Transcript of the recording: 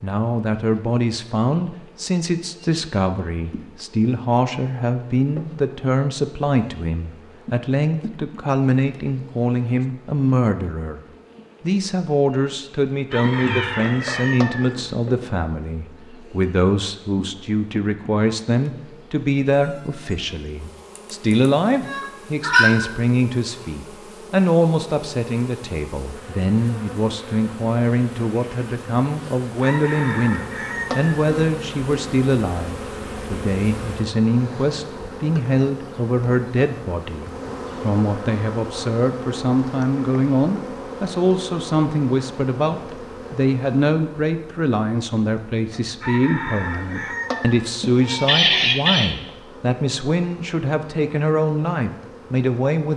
Now that her body is found, since its discovery, still harsher have been the terms applied to him, at length to culminate in calling him a murderer. These have orders to admit only the friends and intimates of the family, with those whose duty requires them to be there officially. "Still alive?" he explained, springing to his feet and almost upsetting the table. Then it was to inquire into what had become of Gwendoline Winter, and whether she were still alive. Today it is an inquest being held over her dead body. From what they have observed for some time going on, as also something whispered about, they had no great reliance on their places being permanent. And if suicide, why? That Miss Wynne should have taken her own life, made away with